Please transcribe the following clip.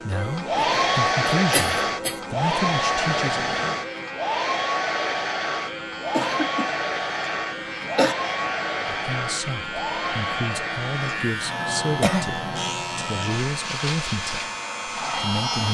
Now, in conclusion, the method which teaches sock includes all that gives solidity to the rules of arithmetic to make an